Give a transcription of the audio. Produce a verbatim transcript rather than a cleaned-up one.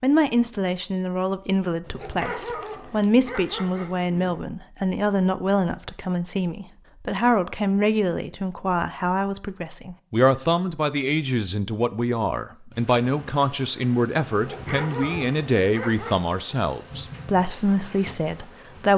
When my installation in the role of invalid took place, one Miss Beecham was away in Melbourne and the other not well enough to come and see me, but Harold came regularly to inquire how I was progressing. We are thumbed by the ages into what we are, and by no conscious inward effort can we in a day re-thumb ourselves. Blasphemously said that I